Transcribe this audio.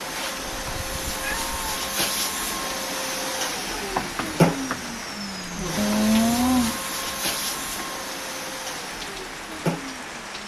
(no speech)